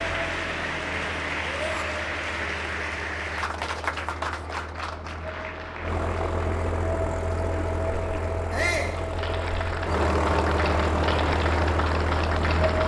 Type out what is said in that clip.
(no speech)